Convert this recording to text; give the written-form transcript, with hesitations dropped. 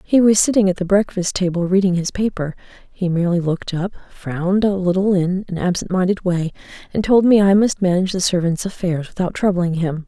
He was sitting at the breakfast table reading his paper. He merely looked up, frowned a little in an absent-minded way, and told me I must manage the servants' affairs without troubling him.